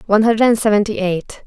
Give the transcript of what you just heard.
178.